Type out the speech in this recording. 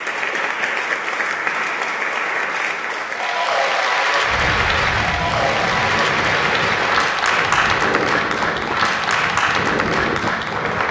(no speech)